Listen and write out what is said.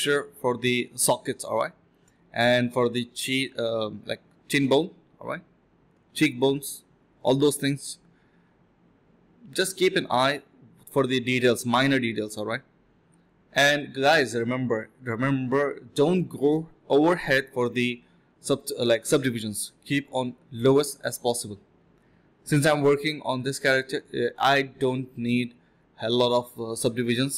for the sockets, all right, and for the like chin bone, all right, cheekbones, all those things. Just keep an eye for the details, minor details, all right. And guys, remember, don't go overhead for the subdivisions. Keep on lowest as possible. Since I'm working on this character, I don't need a lot of subdivisions.